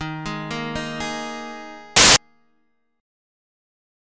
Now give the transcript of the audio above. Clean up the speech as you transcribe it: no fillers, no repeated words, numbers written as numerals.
(no speech)